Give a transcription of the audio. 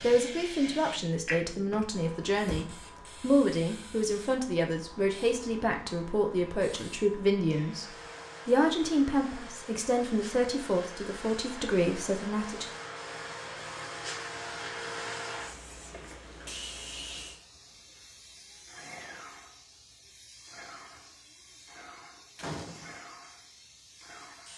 There was a brief interruption this day to the monotony of the journey. Mulready, who was in front of the others, rode hastily back to report the approach of a troop of Indians. The Argentine pampas extend from the 34th to the 40th degree of southern latitude.